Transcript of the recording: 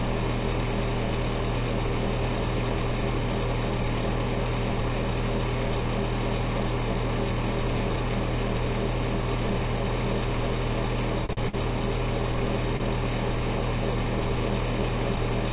(no speech)